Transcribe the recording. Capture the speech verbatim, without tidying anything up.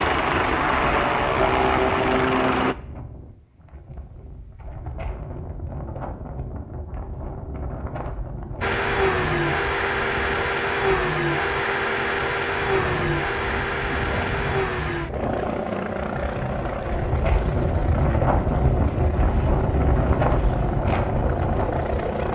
(no speech)